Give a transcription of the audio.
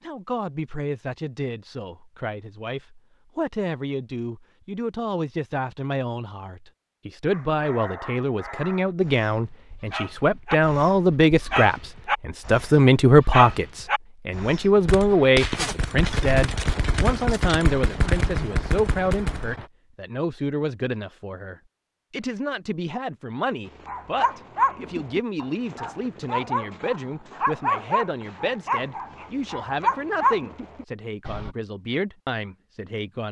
"Now God be praised that you did so," cried his wife. "Whatever you do it always just after my own heart." She stood by while the tailor was cutting out the gown, and she swept down all the biggest scraps and stuffed them into her pockets. And when she was going away, the prince said, "Once on a time there was a princess who was so proud and pert that no suitor was good enough for her. It is not to be had for money, but if you'll give me leave to sleep tonight in your bedroom with my head on your bedstead, you shall have it for nothing," said Hacon Grizzlebeard. "Time," said Hacon